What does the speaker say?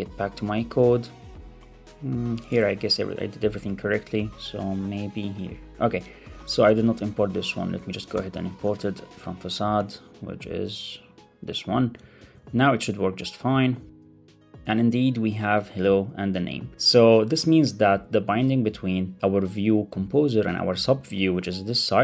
Get back to my code. Here I guess I did everything correctly, so maybe here. Okay, so I did not import this one. Let me just go ahead and import it from facade, which is this one. Now it should work just fine. And indeed we have hello and the name. So this means that the binding between our view composer and our sub view, which is this side,